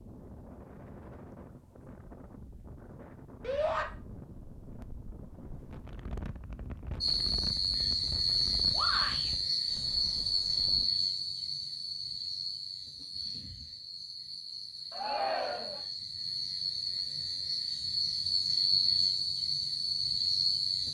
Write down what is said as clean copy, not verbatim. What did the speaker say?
(no speech)